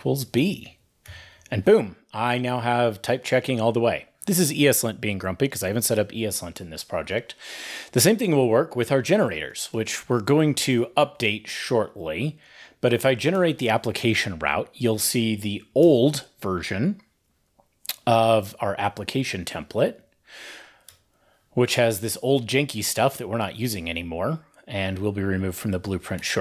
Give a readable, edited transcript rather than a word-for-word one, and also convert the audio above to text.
equals B. And boom, I now have type checking all the way. This is ESLint being grumpy because I haven't set up ESLint in this project. The same thing will work with our generators, which we're going to update shortly. But if I generate the application route, you'll see the old version of our application template, which has this old janky stuff that we're not using anymore, and will be removed from the blueprint shortly.